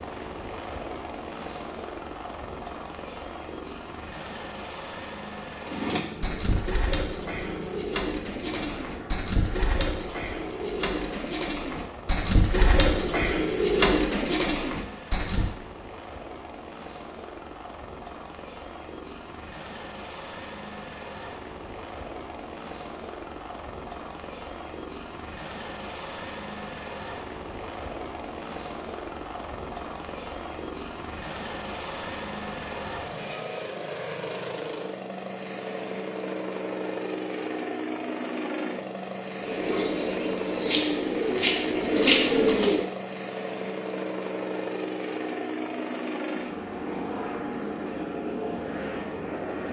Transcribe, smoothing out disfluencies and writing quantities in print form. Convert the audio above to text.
(no speech)